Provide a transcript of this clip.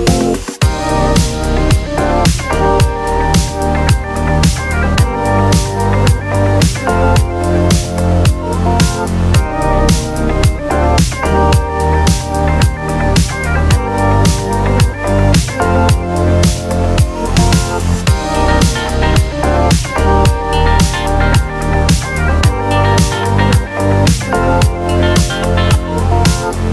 (no speech)